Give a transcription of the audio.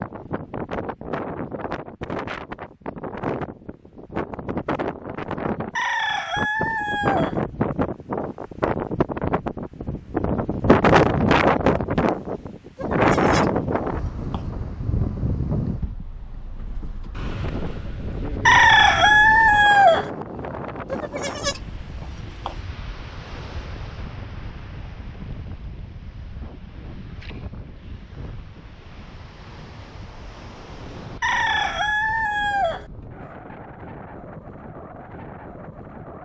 (no speech)